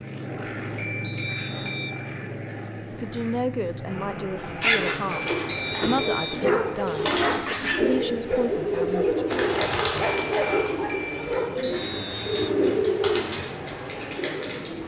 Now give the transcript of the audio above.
Could do no good and might do a deal of harm. The mother, I believe, died. I believe she was poisoned for having little.